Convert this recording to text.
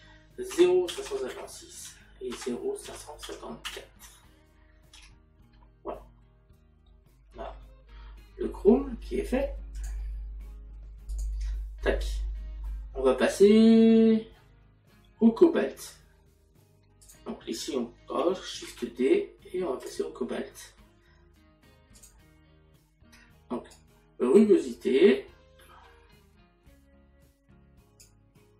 0,556 et 0,554. Voilà. Là, le chrome qui est fait. Tac. On va passer au cobalt. Donc ici on coche, Shift D et on va passer au cobalt. Donc rugosité.